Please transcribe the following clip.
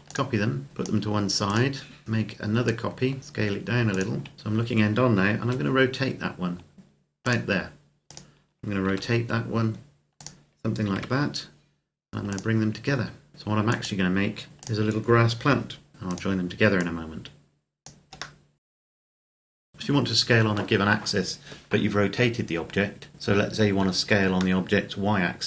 Copy them, put them to one side, make another copy, scale it down a little. So I'm looking end on now, and I'm going to rotate that one about there. I'm going to rotate that one, something like that. I'm going to bring them together. So what I'm actually going to make is a little grass plant. I'll join them together in a moment. If you want to scale on a given axis, but you've rotated the object, so let's say you want to scale on the object's y-axis,